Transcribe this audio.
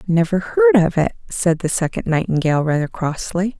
"Never heard of it," said the second nightingale rather crossly.